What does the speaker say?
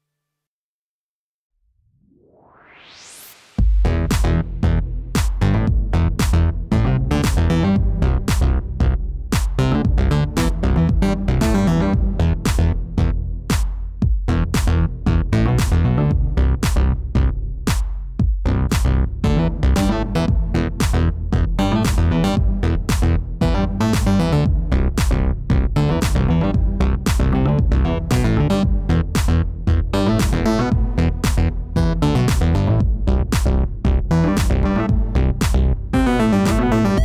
(no speech)